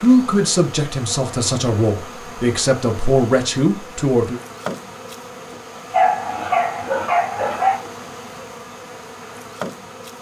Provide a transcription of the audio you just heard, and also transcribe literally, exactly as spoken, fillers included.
Who could subject himself to such a woe, except a poor wretch who, to order...